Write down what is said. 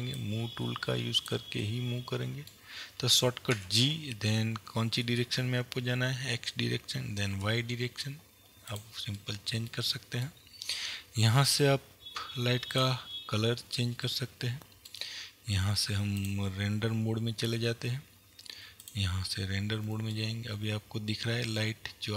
Move tool का use करके ही move करेंगे। तो शॉर्टकट G, देन कौन सी डायरेक्शन में आपको जाना है, X direction, then Y direction, आप सिंपल चेंज कर सकते हैं। यहाँ से आप लाइट का कलर चेंज कर सकते हैं। यहाँ से हम रेंडर मोड में चले जाते हैं, यहाँ से रेंडर मोड में जाएंगे। अभी आपको दिख रहा है लाइट जो